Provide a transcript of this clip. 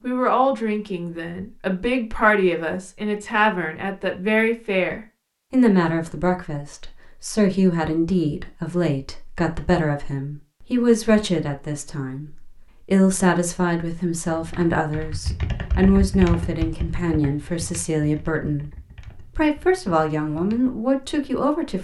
We were all drinking then, a big party of us, in a tavern at that very fair. In the matter of the breakfast, Sir Hugh had indeed, of late, got the better of him. He was wretched at this time, ill-satisfied with himself and others, and was no fitting companion for Cecilia Burton. "Pray, first of all, young woman, what took you over to